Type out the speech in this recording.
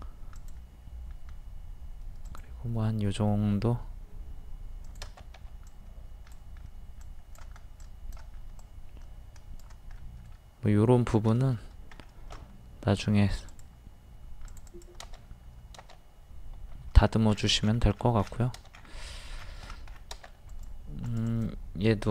그리고 뭐 한 요정도. 뭐 요런 부분은 나중에 다듬어 주시면 될 것 같고요. 얘도